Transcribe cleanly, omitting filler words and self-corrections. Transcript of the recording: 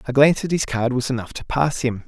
A glance at his card was enough to pass him.